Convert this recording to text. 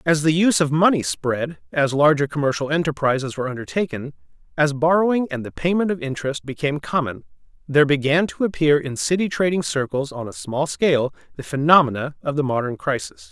As the use of money spread, as larger commercial enterprises were undertaken, as borrowing and the payment of interest became common, there began to appear in city trading circles on a small scale the phenomena of the modern crisis.